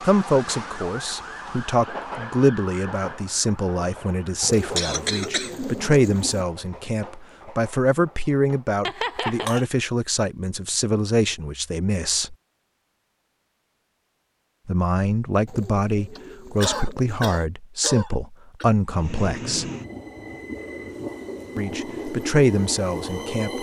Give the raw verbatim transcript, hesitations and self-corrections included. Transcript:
Some folks, of course, who talk glibly about the simple life when it is safely out of reach, betray themselves in camp by forever peering about for the artificial excitements of civilization which they miss. The mind, like the body, grows quickly hard, simple, uncomplex. Reach, betray themselves in camp